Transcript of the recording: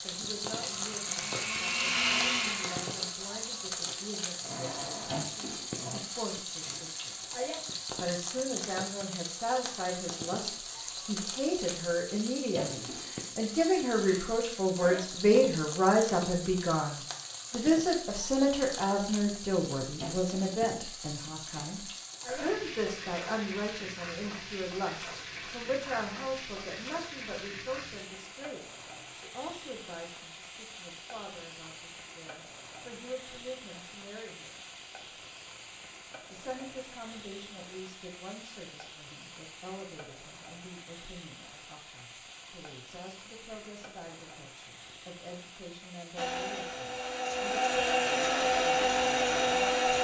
But as soon as Amnon had satisfied his lust, he hated her immediately, and giving her reproachful words, bade her rise up and be gone. The visit of Senator Abner Dilworthy was an event in Hawkeye. Curb this thy unrighteous and impure lust, from which our house will get nothing but reproach and disgrace. She also advised him to speak to his father about this affair, for he would permit him to marry her. The senator's commendation at least did one service for him. It elevated him in the opinion of Hawkeye beliefs as to the progress of agriculture, of education, and of religion.